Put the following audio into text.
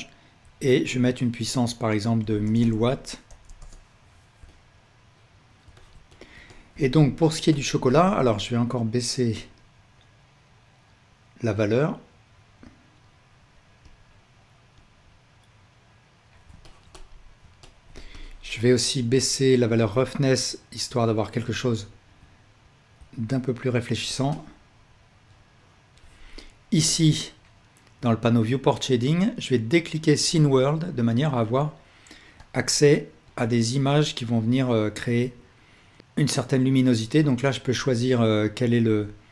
Et je vais mettre une puissance par exemple de 1000 watts. Et donc pour ce qui est du chocolat, alors je vais encore baisser la valeur. Je vais aussi baisser la valeur roughness, histoire d'avoir quelque chose d'un peu plus réfléchissant. Ici, dans le panneau Viewport Shading, je vais décliquer Scene World de manière à avoir accès à des images qui vont venir créer une certaine luminosité. Donc là, je peux choisir quel est le